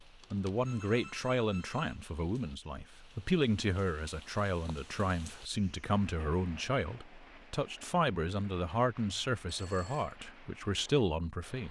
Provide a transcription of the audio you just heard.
and the one great trial and triumph of a woman's life, appealing to her as a trial and a triumph soon to come to her own child, touched fibres under the hardened surface of her heart which were still unprofaned.